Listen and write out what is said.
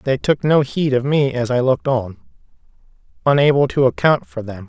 They took no heed of me as I looked on, unable to account for them.